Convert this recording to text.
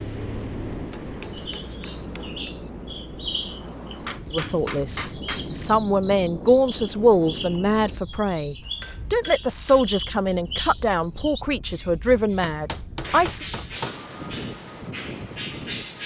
were thoughtless. Some were men, gaunt as wolves and mad for prey. Don't let the soldiers come in and cut down poor creatures who are driven mad.